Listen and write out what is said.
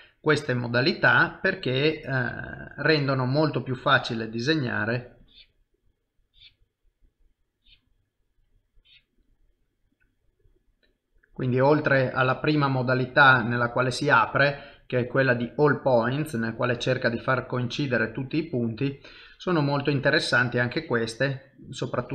queste modalità perché rendono molto più facile disegnare Quindi oltre alla prima modalità nella quale si apre, che è quella di all points, nel quale cerca di far coincidere tutti i punti, sono molto interessanti anche queste, soprattutto